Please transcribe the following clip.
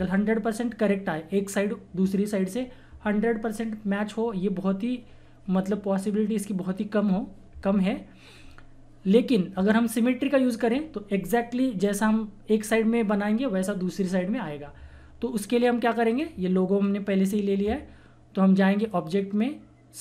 100% correct आए, एक side दूसरी साइड से 100% मैच हो, ये बहुत ही मतलब पॉसिबिलिटी इसकी बहुत ही कम है। लेकिन अगर हम सिमेट्री का यूज़ करें तो एग्जैक्टली जैसा हम एक साइड में बनाएंगे वैसा दूसरी साइड में आएगा। तो उसके लिए हम क्या करेंगे, ये लोगो हमने पहले से ही ले लिया है, तो हम जाएंगे ऑब्जेक्ट में,